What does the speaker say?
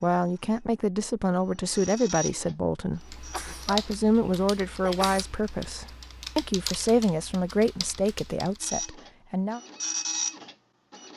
Well, you can't make the discipline over to suit everybody, said Bolton. I presume it was ordered for a wise purpose. Thank you for saving us from a great mistake at the outset. And now...